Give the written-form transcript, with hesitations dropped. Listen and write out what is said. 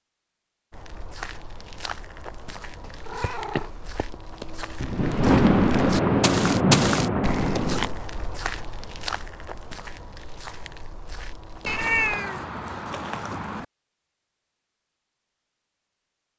(no speech)